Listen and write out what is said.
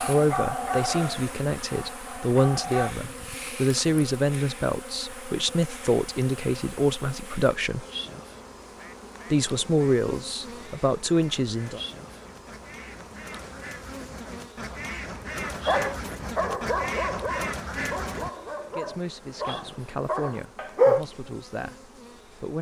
Moreover, they seem to be connected, the one to the other, with a series of endless belts, which Smith thought indicated automatic production. These were small reels, about 2 inches in diameter. He gets most of his scalps from California, from hospitals there.